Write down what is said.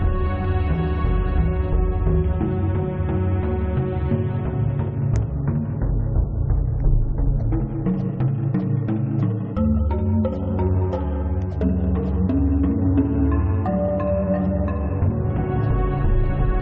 (no speech)